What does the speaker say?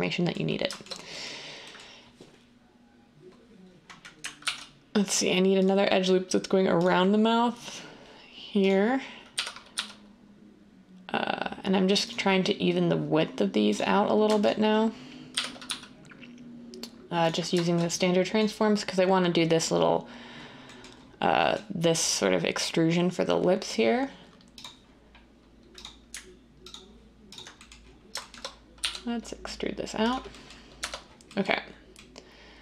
information that you needed. Let's see, I need another edge loop that's going around the mouth here. And I'm just trying to even the width of these out a little bit now. Just using the standard transforms because I want to do this little, this sort of extrusion for the lips here. Let's extrude this out. Okay.